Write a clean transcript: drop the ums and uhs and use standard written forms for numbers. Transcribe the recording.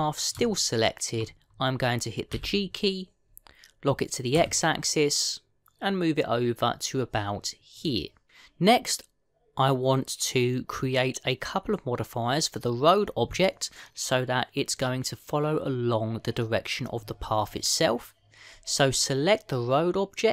still selected, I'm going to hit the G key, lock it to the X-axis, and move it over to about here. Next, I want to create a couple of modifiers for the road object so that it's going to follow along the direction of the path itself. So select the road object